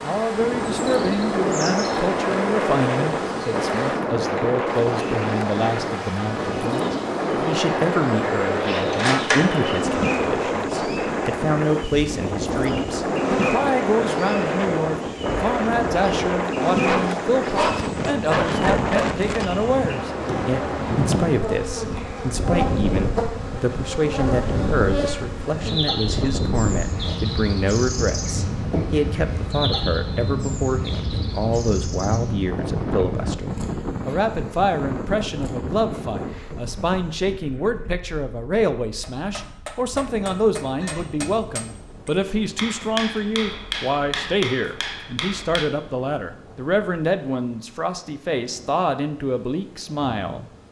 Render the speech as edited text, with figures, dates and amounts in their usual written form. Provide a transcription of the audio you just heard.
All very disturbing to a man of culture and refinement, said Smith, as the door closed behind the last of the malcontents. He should ever meet her again, and not enter his calculations. It found no place in his dreams. The cry goes round New York. Comrades Asher, Waterman, Philpott, and others have been taken unawares. Yet, in spite of this, in spite even of the persuasion that to her this reflection that was his torment could bring no regrets, he had kept the thought of her ever before him in all those wild years of filibuster. A rapid-fire impression of a glove fight, a spine-shaking word picture of a railway smash, or something on those lines would be welcome. But if he's too strong for you, why, stay here. And he started up the ladder. The Reverend Edwin's frosty face thawed into a bleak smile.